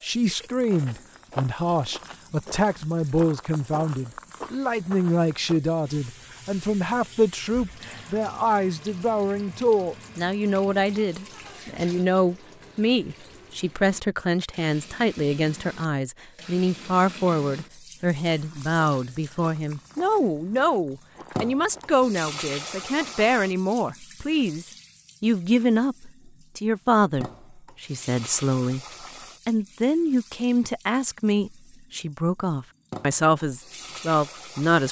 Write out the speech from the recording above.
She screamed, and harsh, attacked my bulls confounded, Lightning like she darted, and from half the troop their eyes devouring tore. Now you know what I did, and you know me. She pressed her clenched hands tightly against her eyes, leaning far forward, her head bowed before him. No. And you must go now, Bibbs. I can't bear any more. Please. You've given up to your father, she said slowly. And then you came to ask me. She broke off. Myself is, well, not as